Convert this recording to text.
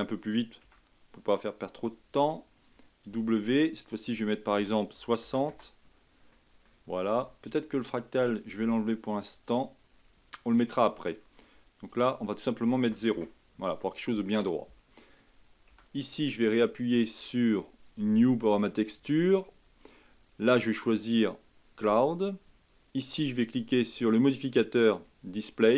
un peu plus vite pour pas faire perdre trop de temps. W, cette fois-ci je vais mettre par exemple 60. Voilà, peut-être que le fractal je vais l'enlever pour l'instant, on le mettra après. Donc là on va tout simplement mettre 0, voilà, pour quelque chose de bien droit. Ici je vais réappuyer sur New pour avoir ma texture. Là je vais choisir Cloud. Ici je vais cliquer sur le modificateur Display.